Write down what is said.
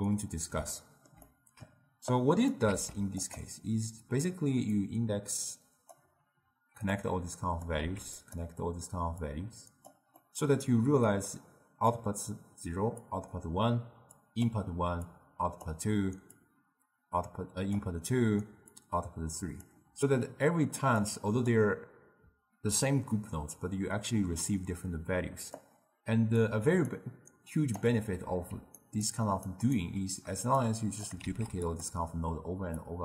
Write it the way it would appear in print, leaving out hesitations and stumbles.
going to discuss. So what it does in this case is basically you index, connect all these kind of values, so that you realize output 0, output 1, input 1, output 2, input 2, output 3. So that every time, although they're the same group nodes, but you actually receive different values. And a very huge benefit of this kind of doing is as long as you just duplicate all this kind of node over and over